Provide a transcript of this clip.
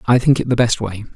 I think it the best way.